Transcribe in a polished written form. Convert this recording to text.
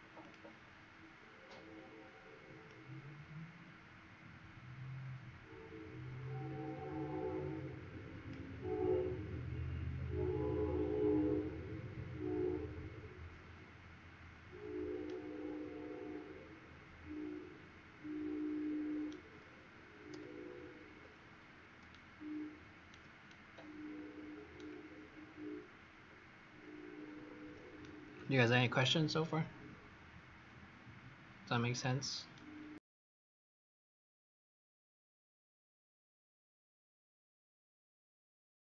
You guys have any questions so far? Does that make sense?